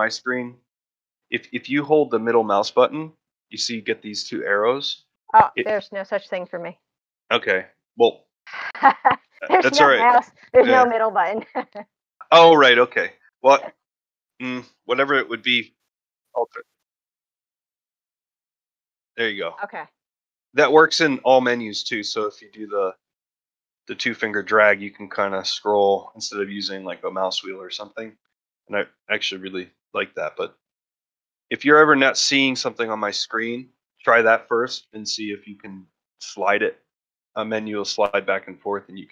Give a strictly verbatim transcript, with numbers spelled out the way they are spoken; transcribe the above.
my screen, if if you hold the middle mouse button, you see you get these two arrows. Oh, it, there's no such thing for me. Okay, well, there's that's no all right. mouse. There's yeah. no middle button. Oh, right. Okay. Well, mm, whatever it would be. Alter. There you go. Okay. That works in all menus too. So if you do the the two finger drag, you can kind of scroll instead of using like a mouse wheel or something. And I actually really like that. But if you're ever not seeing something on my screen, try that first and see if you can slide it. A menu will slide back and forth, and you can